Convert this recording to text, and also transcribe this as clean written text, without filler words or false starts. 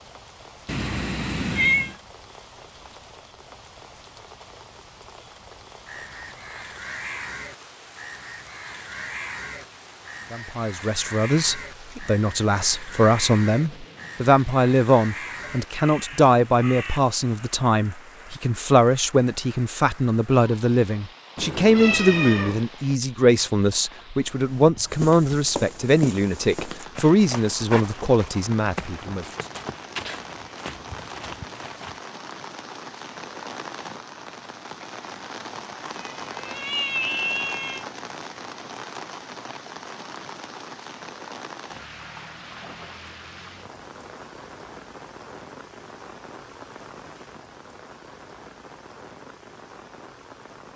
Vampires rest for others, though not, alas, for us on them. The vampire live on, and cannot die by mere passing of the time. He can flourish when that he can fatten on the blood of the living. She came into the room with an easy gracefulness which would at once command the respect of any lunatic, for easiness is one of the qualities mad people most respect.